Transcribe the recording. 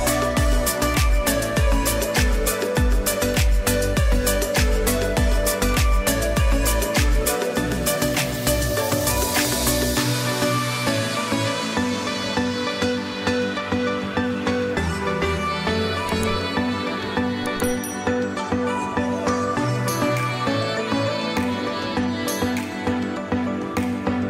(no speech)